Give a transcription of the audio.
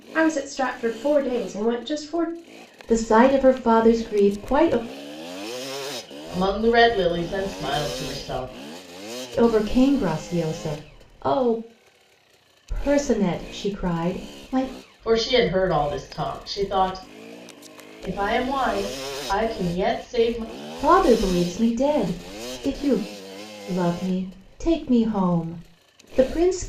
I was at Stratford 4 days and went just for the sight of her father's grief quite among the red lilies, then smiled to herself. Overcame Graciosa. "Oh, Percinet," she cried, for she had heard all this talk. She thought, "If I am wise, I can yet save my father believes me dead. If you love me, take me home." The prince